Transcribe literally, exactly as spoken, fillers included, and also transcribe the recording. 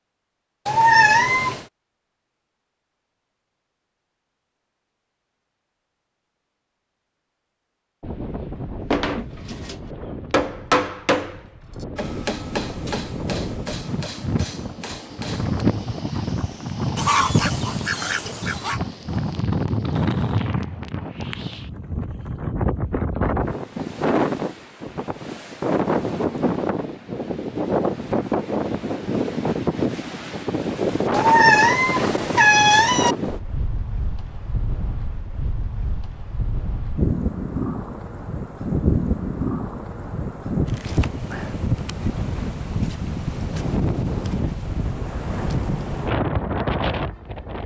(no speech)